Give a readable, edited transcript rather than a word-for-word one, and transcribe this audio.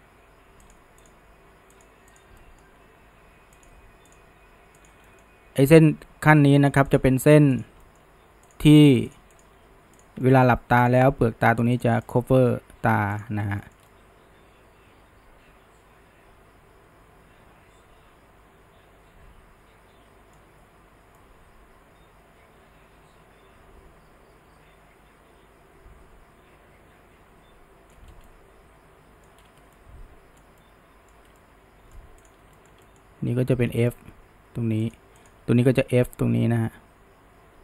เส้นขั้นนี้นะครับจะเป็นเส้นที่เวลาหลับตาแล้วเปลือกตาตรงนี้จะ cover ตานะฮะนี่ก็จะเป็น F ตรงนี้ก็จะ F ตรงนี้นะฮะ